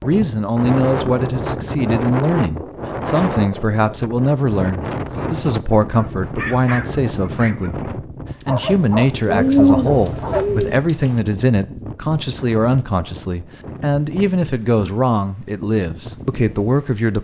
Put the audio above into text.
Reason only knows what it has succeeded in learning. Some things perhaps it will never learn. This is a poor comfort, but why not say so frankly? And human nature acts as a whole, with everything that is in it, consciously or unconsciously, and even if it goes wrong, it lives. Locate the work of your